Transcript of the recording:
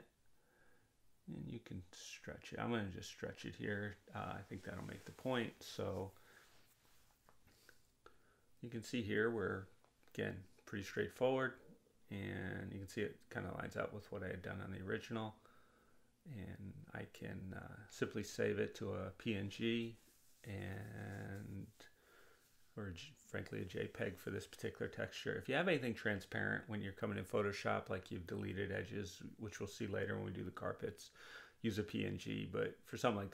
And you can stretch it. I'm going to just stretch it here. I think that'll make the point. So you can see here we're, again, pretty straightforward. And you can see it kind of lines up with what I had done on the original. And I can simply save it to a PNG or frankly a JPEG for this particular texture. If you have anything transparent when you're coming in Photoshop, like you've deleted edges, which we'll see later when we do the carpets, use a PNG. But for something like